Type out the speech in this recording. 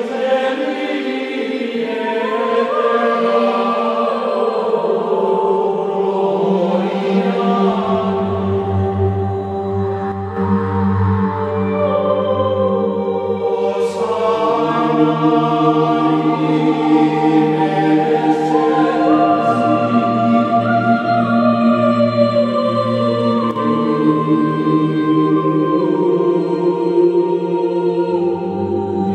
(no speech)